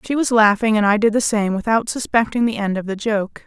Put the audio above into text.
She was laughing, and I did the same without suspecting the end of the joke.